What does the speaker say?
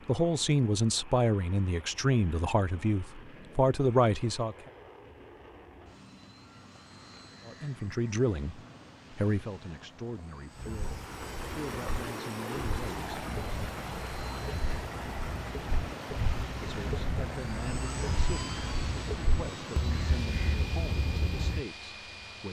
The whole scene was inspiring in the extreme to the heart of youth. Far to the right he saw infantry drilling. Harry felt an extraordinary thrill.